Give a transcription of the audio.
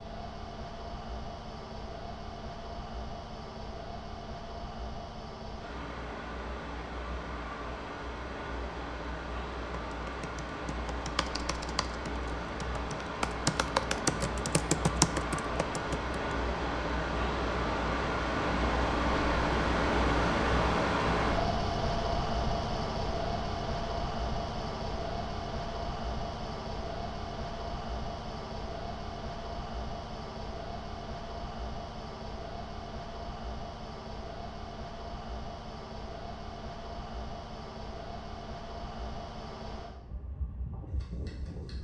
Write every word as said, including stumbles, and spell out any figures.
(no speech)